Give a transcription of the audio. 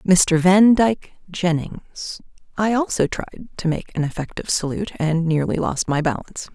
Mr. Van Dyke Jennings. I also tried to make an effective salute and nearly lost my balance.